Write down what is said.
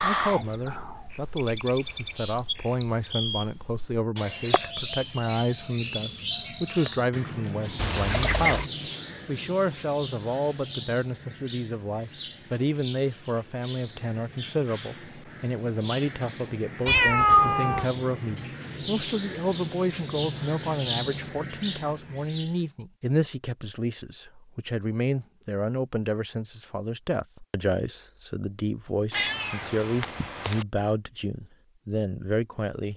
I called Mother, got the leg ropes and set off, pulling my sunbonnet closely over my face to protect my eyes from the dust, which was driving from the west with blinding clouds. We show ourselves of all but the bare necessities of life, but even they for a family of 10 are considerable, and it was a mighty tussle to get both ends within cover of me. Most of the elder boys and girls milk on an average 14 cows morning and evening. In this he kept his leases, which had remained there unopened ever since his father's death. "Apologize," said the deep voice sincerely, and he bowed to June. Then, very quietly,